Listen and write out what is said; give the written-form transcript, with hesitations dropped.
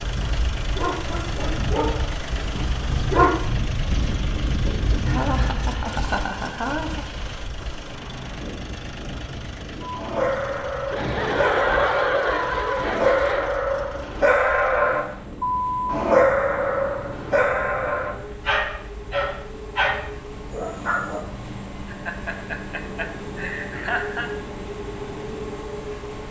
(no speech)